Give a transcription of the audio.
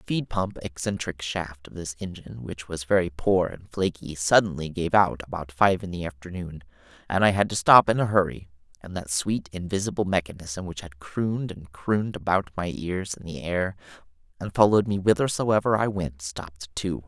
feed pump eccentric shaft of this engine, which was very poor and flaky, suddenly gave out about 5 in the afternoon, and I had to stop in a hurry, and that sweet invisible mechanism which had crooned and crooned about my ears in the air and followed me whithersoever I went stopped too.